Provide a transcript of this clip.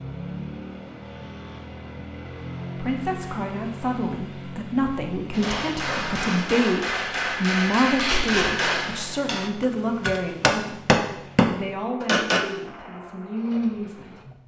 Princess cried out suddenly that nothing would content her but to bathe in the marble pool, which certainly did look very inviting, and they all went gaily to this new amusement.